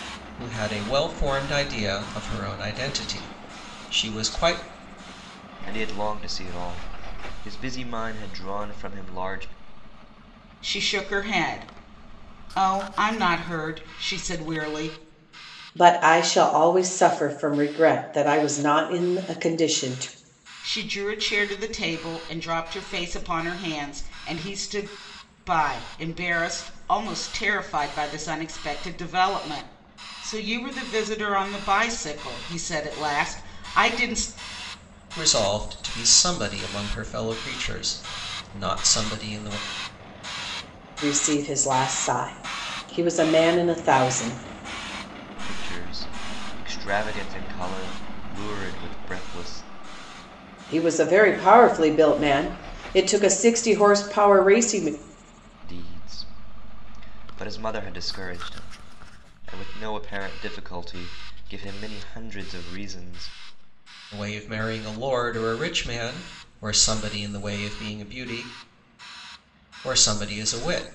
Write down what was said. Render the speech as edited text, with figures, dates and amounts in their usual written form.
who had a well-formed idea of her own identity. She was quite... And he had longed to see it all. His busy mind had drawn from him large... She shook her head. "Oh, I'm not hurt," she said wearily. "But I shall always suffer from regret that I was not in a condition to..." She drew a chair to the table and dropped her face upon her hands, and he stood by, embarrassed, almost terrified by this unexpected development. "So you were the visitor on the bicycle," he said at last. "I didn't..." Resolved to be somebody among her fellow creatures, not somebody in the... receive his last sigh. He was a man in 1,000. Pictures, extravagant in color, lurid with breathless... He was a very powerfully built man. It took a 60-horsepower racing... deeds. But his mother had discouraged him, and with no apparent difficulty gave him many hundreds of reasons. The way of marrying a lord or a rich man, or somebody in the way of being a beauty, or somebody as a wit.